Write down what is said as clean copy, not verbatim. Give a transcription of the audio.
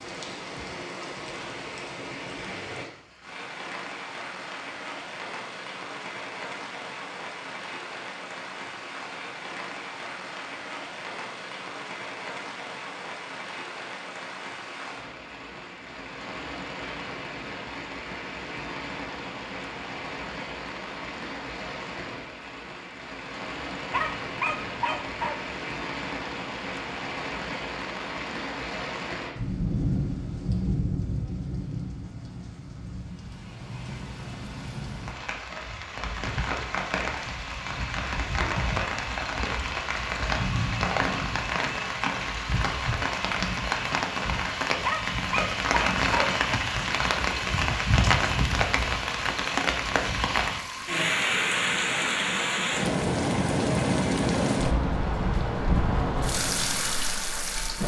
(no speech)